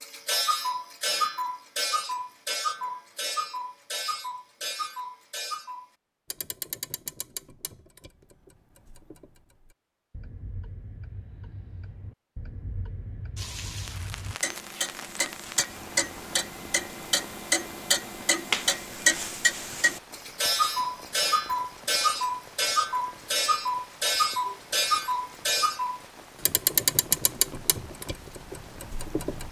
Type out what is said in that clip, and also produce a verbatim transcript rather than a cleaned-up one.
(no speech)